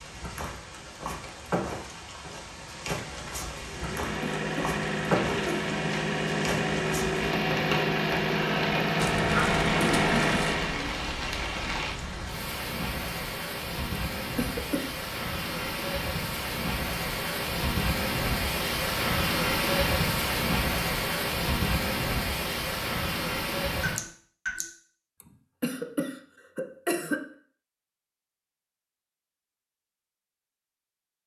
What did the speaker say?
(no speech)